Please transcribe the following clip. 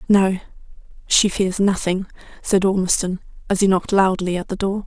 No, she fears nothing, said Ormiston, as he knocked loudly at the door.